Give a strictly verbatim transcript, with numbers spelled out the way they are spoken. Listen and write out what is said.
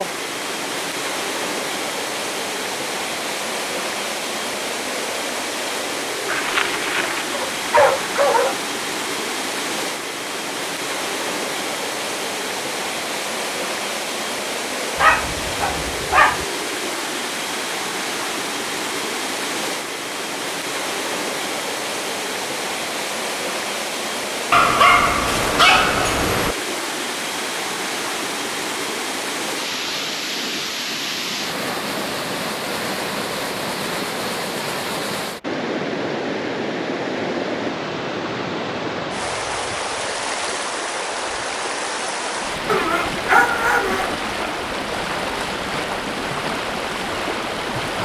(no speech)